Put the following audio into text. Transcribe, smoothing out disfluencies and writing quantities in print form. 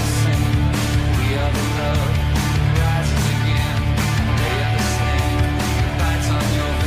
(no speech)